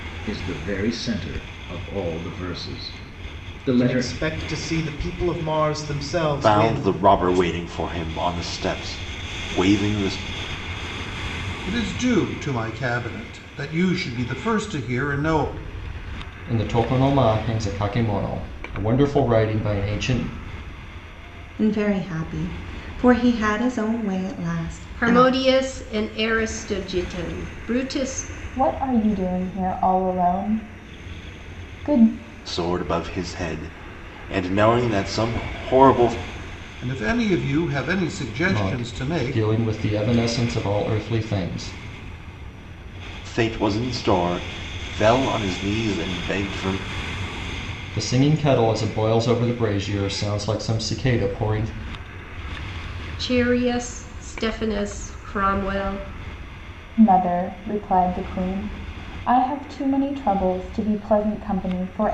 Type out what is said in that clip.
is the very center of all the verses. The letter... expect to see the people of Mars themselves found the robber waiting for him on the steps, waving this... It is due to my cabinet that you should be the first to hear and know. In the Tokonoma hangs a kakemono, a wonderful writing by an ancient... And very happy, for he had his own way at last. Harmodius and Aristogiton. Brutus... What are you doing here all alone? Good... Sword above his head, and knowing that some horrible... And if any of you have any suggestions to make... Dealing with the evanescence of all earthly things. Fate was in store, fell on his knees and begged for... The singing kettle as it boils over the brazier sounds like some cicada pouring... Chereas, Stephanus, Cromwell. Mother, replied the queen, I have too many troubles to be pleasant company for